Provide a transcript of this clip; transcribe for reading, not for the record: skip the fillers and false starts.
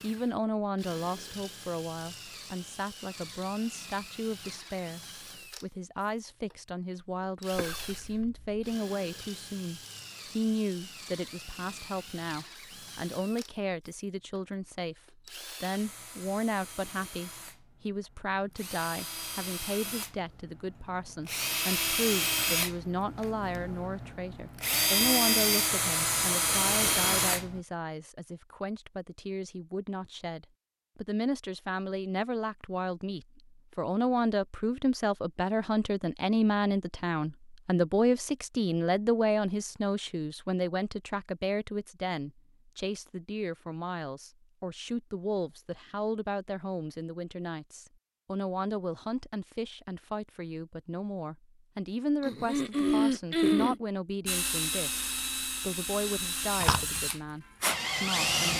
Even Onawandah lost hope for a while, and sat like a bronze statue of despair, with his eyes fixed on his wild rose, who seemed fading away too soon. He knew that it was past help now, and only cared to see the children safe. Then, worn out but happy, he was proud to die, having paid his debt to the good parson, and proved that he was not a liar nor a traitor. Onawandah looked at him, and the fire died out of his eyes, as if quenched by the tears he would not shed. But the minister's family never lacked wild meat, for Onawandah proved himself a better hunter than any man in the town, and the boy of 16 led the way on his snowshoes when they went to track a bear to its den, chase the deer for miles, or shoot the wolves that howled about their homes in the winter nights. Onawandah will hunt and fish and fight for you, but no more. And even the request of the parson could not win obedience in this, though the boy would have died for the good man. Not in